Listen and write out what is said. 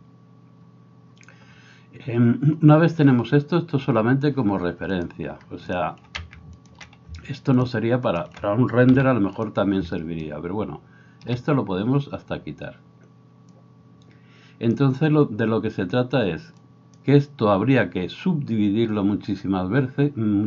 Una vez tenemos esto solamente como referencia, o sea, esto no sería para un render, a lo mejor también serviría, pero bueno, esto lo podemos hasta quitar. Entonces de lo que se trata es que esto habría que subdividirlo muchísimas veces